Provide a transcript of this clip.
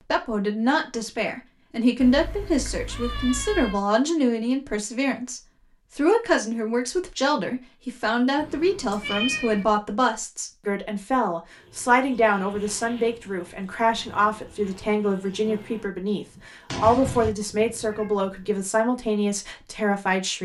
Beppo did not despair, and he conducted his search with considerable ingenuity and perseverance. Through a cousin who works with Gelder, he found out the retail firms who had bought the busts. And fell, sliding down over the sun-baked roof and crashing off it through the tangle of Virginia creeper beneath, all before the dismayed circle below could give a simultaneous, terrified shriek.